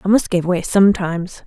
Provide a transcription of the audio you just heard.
I must give way sometimes.